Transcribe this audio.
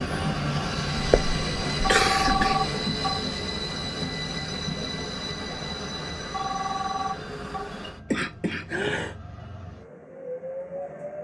(no speech)